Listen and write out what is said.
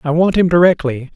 I want him directly.